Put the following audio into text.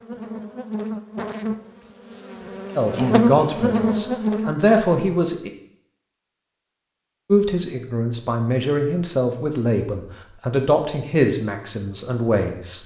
From God's presence, and therefore he proved his ignorance by measuring himself with Laban and adopting his maxims and ways.